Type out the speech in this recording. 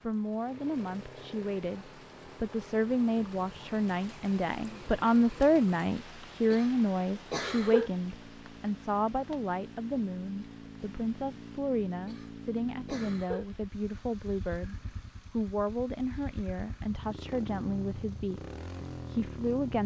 For more than a month she waited, but the serving-maid watched her night and day. But on the third night, hearing a noise, she wakened, and saw by the light of the moon the Princess Florina sitting at the window with a beautiful bluebird, who warbled in her ear and touched her gently with his beak. He flew against